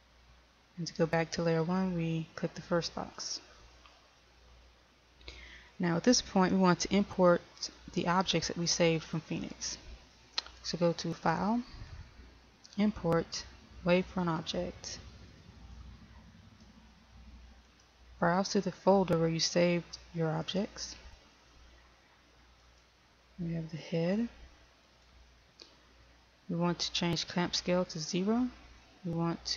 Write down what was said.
And to go back to layer 1, we click the first box. Now at this point, we want to import the objects that we saved from Phoenix. So go to File, Import, Wavefront Object. Browse to the folder where you saved your objects. We have the head. We want to change clamp scale to 0. We want